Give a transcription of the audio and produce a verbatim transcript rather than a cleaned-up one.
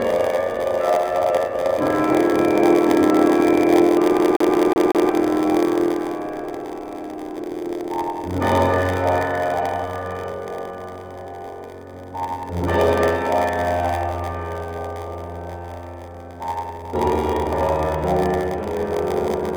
(no speech)